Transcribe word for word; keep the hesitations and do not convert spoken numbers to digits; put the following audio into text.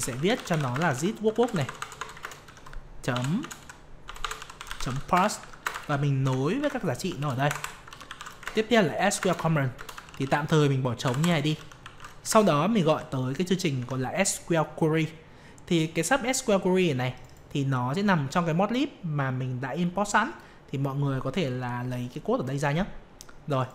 sẽ viết cho nó là zip workbook này chấm chấm parse và mình nối với các giá trị nó ở đây. Tiếp theo là ét quy eo command thì tạm thời mình bỏ trống như này đi. Sau đó mình gọi tới cái chương trình gọi là ét quy eo query. Thì cái sub ét quy eo query này thì nó sẽ nằm trong cái modlib mà mình đã import sẵn. Thì mọi người có thể là lấy cái code ở đây ra nhé. Rồi,